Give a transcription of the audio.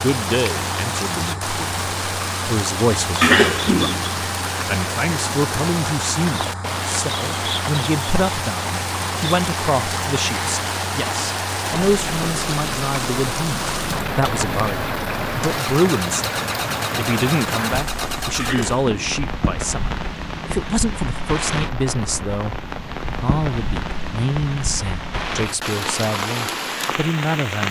"Good day," answered the Night King, for his voice was very rough, "and thanks for coming to see me." So, when he had put up down, he went across to the sheepside. Yes, on those terms he might drive the wood home. That was a bargain. But Bruin said, if he didn't come back, he should lose all his sheep by summer. If it wasn't for the first night business, though, all would be plain sand, Shakespeare sadly. But in that event,